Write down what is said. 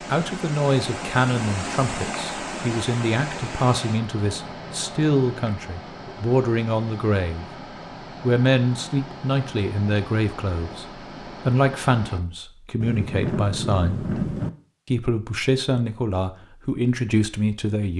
Out of the noise of cannon and trumpets, he was in the act of passing into this still country, bordering on the grave, where men sleep nightly in their grave clothes, and like phantoms communicate by sign. People of Bouchet Saint-Nicolas, who introduced me to their